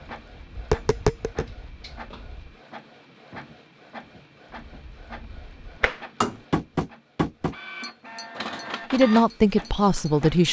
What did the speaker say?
He did not think it possible that he